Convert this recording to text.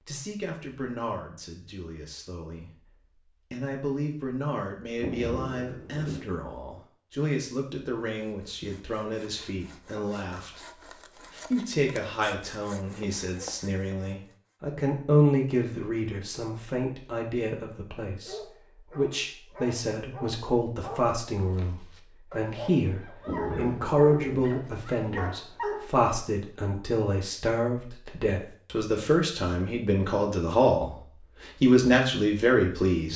"To seek after Bernard," said Julius slowly. "And I believe Bernard may be alive after all." Julius looked at the ring which she had thrown at his feet, and laughed. "You take a high tone," he said sneeringly. "I can only give the reader some faint idea of the place, which, they said, was called the fasting room, and here incorrigible offenders fasted until they starved to death." 'Twas the first time he had been called to the Hall. He was naturally very pleased.